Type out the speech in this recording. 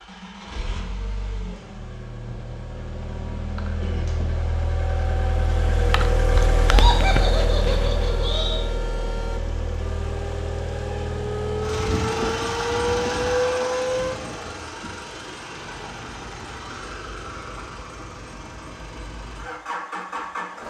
(no speech)